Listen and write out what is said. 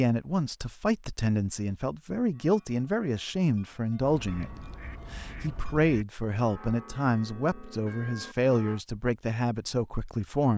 began at once to fight the tendency and felt very guilty and very ashamed for indulging it. He prayed for help and at times wept over his failures to break the habit so quickly formed.